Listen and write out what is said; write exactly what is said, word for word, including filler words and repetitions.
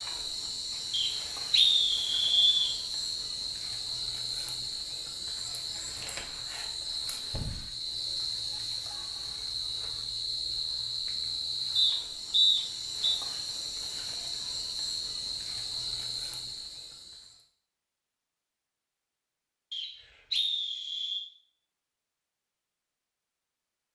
(no speech)